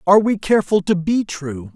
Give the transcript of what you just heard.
Are we careful to be true?